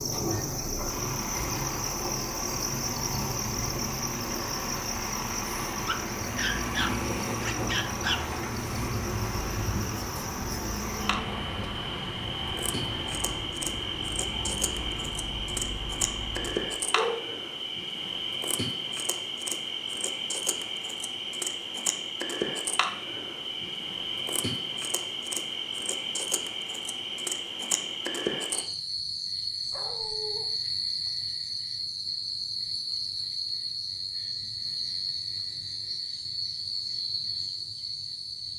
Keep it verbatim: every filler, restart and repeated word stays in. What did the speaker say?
(no speech)